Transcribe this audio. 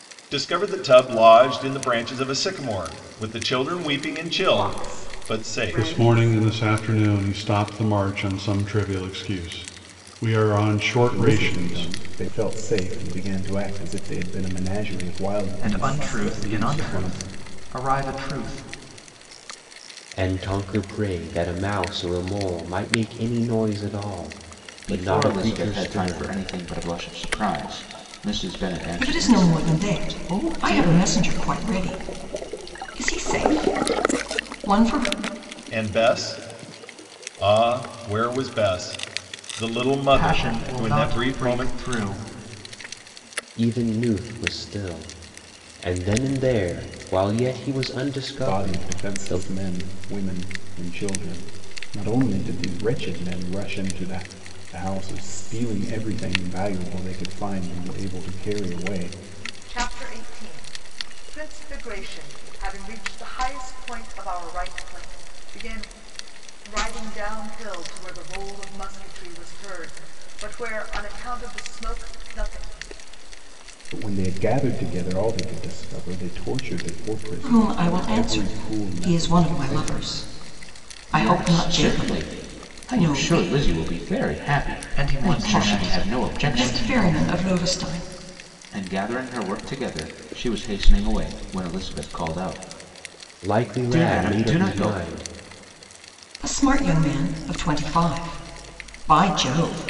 discovered the tub lodged in the branches of a sycamore, with the children weeping and chilled, but safe. This morning and this afternoon you stopped the march on some trivial excuse. We are on short rations. They felt safe and began to act as if they had been a menagerie of wild beasts. And untruth in untruth arrive at truth. And Tonker prayed that a mouse or a mole might make any noise at all, but not a creature had time for anything but a blush of surprise. Mrs. Bennet answered. But it is no more than that. Oh, I have a messenger quite ready. Is he safe? One for her. And Bess? Ah, where was Bess? The little mother who in that brief moment through. Even Knuth was still. And then and there, while yet he was undiscovered, defenseless men, women, and children. Not only did these wretched men rush into the houses, stealing everything valuable they could find and were able to carry away. Chapter 18. Prince Bagration, having reached the highest point of our right flank, began riding downhill to where the roll of musketry was heard, but where, on account of the smoke, nothing. But when they had gathered together all they could discover, they tortured their poor prisoner. Whom I will answer. He is one of my lovers. I hope not Jacob. I am sure Lizzie will be very happy, and he wants she should have no objection. Just ferryman of Loevestein. And gathering her work together, she was hastening away when Elizabeth called out. Likely lad, do not go. A smart young man of 25. By Jove,